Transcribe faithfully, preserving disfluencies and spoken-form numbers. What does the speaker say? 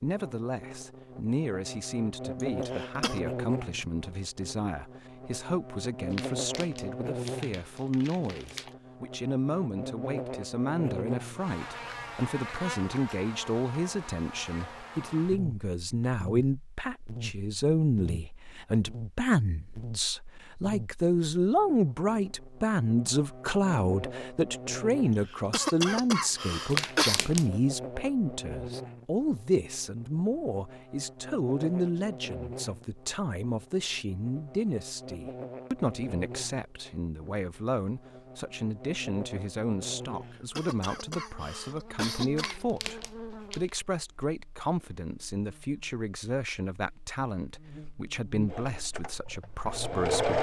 Nevertheless, near as he seemed to be to the happy accomplishment of his desire, his hope was again frustrated with a fearful noise, which in a moment awaked his Amanda in a fright, and for the present engaged all his attention. It lingers now in patches only, and bands, like those long bright bands of cloud that train across the landscape of Japanese painters. All this and more is told in the legends of the time of the Shin dynasty. He would not even accept, in the way of loan, such an addition to his own stock as would amount to the price of a company of foot, but expressed great confidence in the future exertion of that talent which had been blessed with such a prosperous